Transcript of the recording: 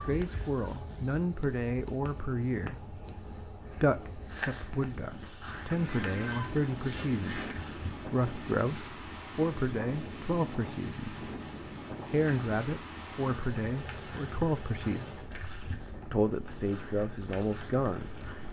Gray squirrel, none per day or per year. Duck, except wood duck, 10 per day or 30 per season. Ruffed grouse, 4 per day, 12 per season. Hare and rabbit, 4 per day or 12 per season. Told that the sage grouse is almost gone.